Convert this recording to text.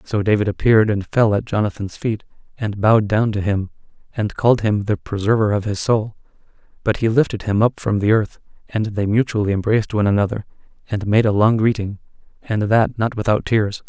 So David appeared and fell at Jonathan's feet, and bowed down to him, and called him the preserver of his soul. But he lifted him up from the earth, and they mutually embraced one another, and made a long greeting, and that not without tears.